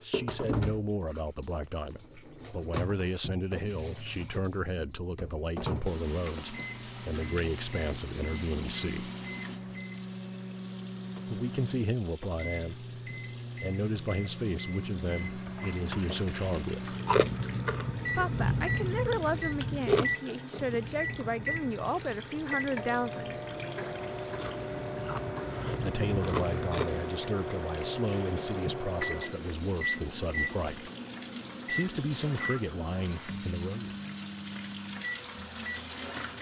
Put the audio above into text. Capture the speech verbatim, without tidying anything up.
She said no more about the Black Diamond, but whenever they ascended a hill, she turned her head to look at the lights of Portland roads and the gray expanse of intervening sea. "We can see him," replied Anne, "and notice by his face which of them it is he is so charmed with." "Papa, I could never love him again if he should eject you by giving you all but a few hundred thousands." The tale of the Black Diamond had disturbed her by a slow, insidious process that was worse than sudden fright. It seems to be some frigate lying in the road.